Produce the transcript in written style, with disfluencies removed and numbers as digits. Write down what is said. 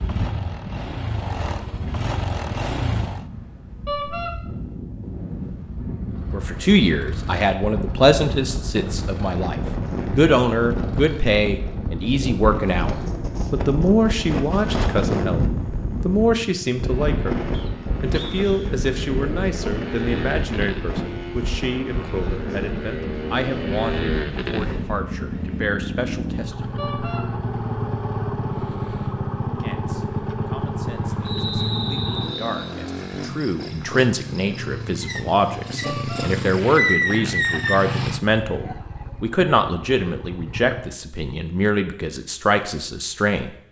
For 2 years, I had one of the pleasantest sits of my life. Good owner, good pay, and easy work and hours. But the more she watched Cousin Helen, the more she seemed to like her, and to feel as if she were nicer than the imaginary person which she and Clover had invented. I have wanted, before departure, to bear special testimony against. Common sense leaves us completely in the dark as to the true, intrinsic nature of physical objects, and if there were good reason to regard them as mental, we could not legitimately reject this opinion merely because it strikes us as strange.